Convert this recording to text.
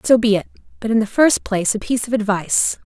So be it, but in the first place, a piece of advice.